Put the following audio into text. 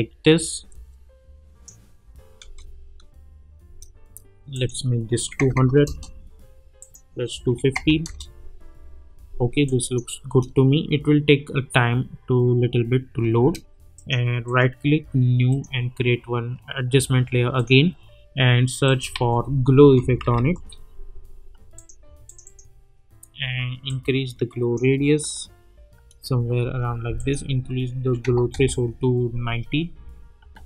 like this. Let's make this 200 plus 250. Okay, this looks good to me. It will take a time to little bit to load, and right click new and create one adjustment layer again and search for glow effect on it and increase the glow radius somewhere around like this. Increase the glow threshold to 90